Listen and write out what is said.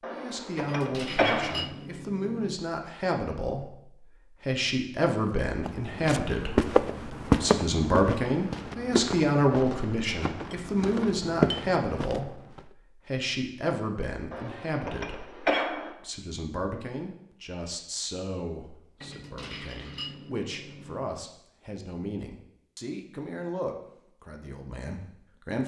Ask the honorable question. If the moon is not habitable, has she ever been inhabited? Citizen Barbicane. I ask the honorable commission. If the moon is not habitable, has she ever been inhabited? Citizen Barbicane. Just so, said Barbicane, which, for us, has no meaning. See, come here and look, cried the old man. Grandfather